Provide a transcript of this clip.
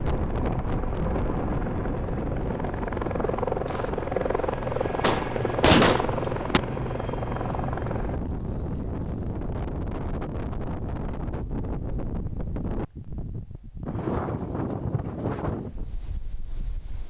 (no speech)